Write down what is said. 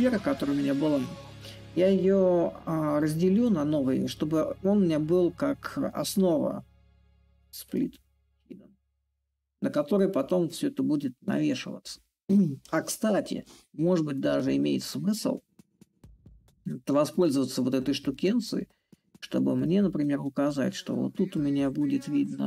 сфера, которая у меня была, я ее разделю на новые, чтобы он у меня был как основа сплит, на которой потом все это будет навешиваться. А, кстати, может быть, даже имеет смысл воспользоваться вот этой штукенцией, чтобы мне, например, указать, что вот тут у меня будет видно